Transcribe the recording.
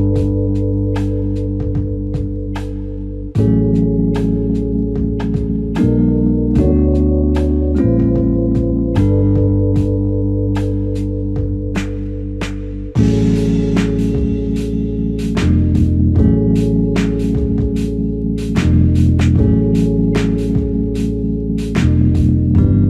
(no speech)